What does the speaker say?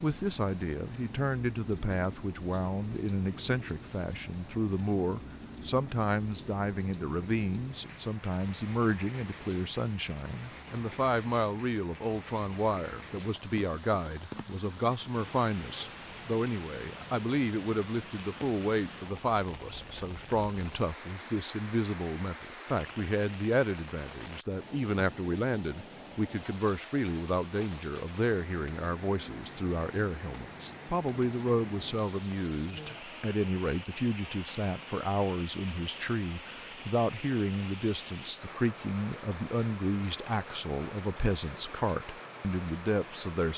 With this idea he turned into the path which wound in an eccentric fashion through the moor, sometimes diving into ravines, sometimes emerging into clear sunshine. And the 5-mile reel of Ultron wire that was to be our guide was of gossamer fineness, though anyway I believe it would have lifted the full weight of the 5 of us, so strong and tough was this invisible metal. In fact, we had the added advantage that even after we landed, we could converse freely without danger of their hearing our voices through our air helmets. Probably the road was seldom used. At any rate, the fugitive sat for hours in his tree, without hearing in the distance the creaking of the ungreased axle of a peasant's cart. And in the depths of their